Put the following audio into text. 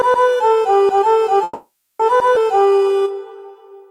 (no speech)